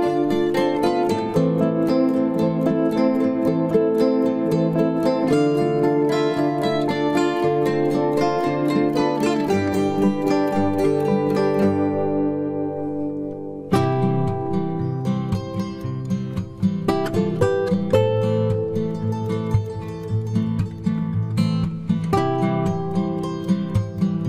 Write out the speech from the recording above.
(no speech)